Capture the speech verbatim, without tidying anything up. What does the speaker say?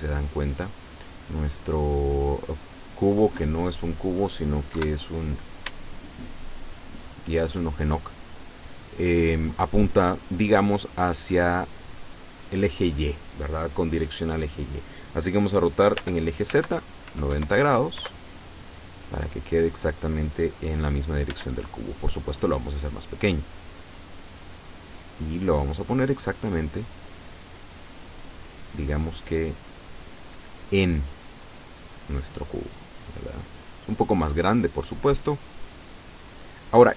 se dan cuenta, nuestro cubo, que no es un cubo sino que es un ya es un Ojenok, eh, apunta, digamos, hacia el eje Y, ¿verdad? Con dirección al eje Y. Así que vamos a rotar en el eje Z noventa grados para que quede exactamente en la misma dirección del cubo. Por supuesto lo vamos a hacer más pequeño y lo vamos a poner exactamente, digamos que en nuestro cubo, ¿verdad? Un poco más grande, por supuesto. Ahora,